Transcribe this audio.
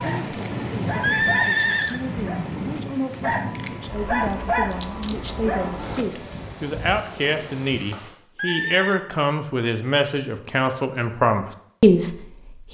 To the outcast and needy, he ever comes with his message of counsel and promise.